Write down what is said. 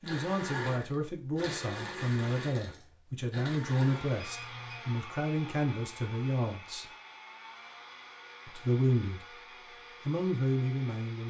It was answered by a terrific broadside from the Arabella, which had now drawn abreast and was crowding canvas to her yards to the wounded, among whom he remained